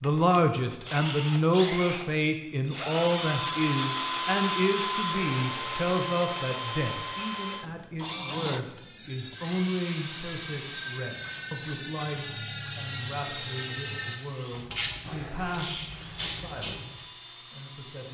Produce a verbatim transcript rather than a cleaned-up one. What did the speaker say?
the largest and the nobler faith in all that is and is to be, tells us that death, even at its worst, is only perfect rest. With life and rapture with the world, we pass silent and pathetic.